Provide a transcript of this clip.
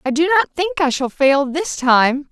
I do not think I shall fail this time.